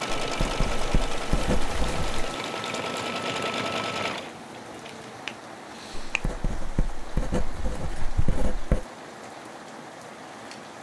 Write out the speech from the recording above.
(no speech)